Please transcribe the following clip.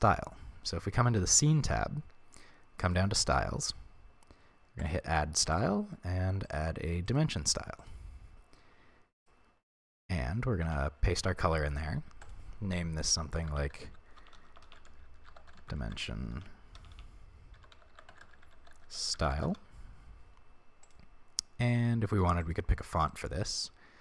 style. So if we come into the Scene tab, come down to Styles, we're going to hit Add Style and add a Dimension style. And we're going to paste our color in there. Name this something like Dimension Style. And if we wanted, we could pick a font for this.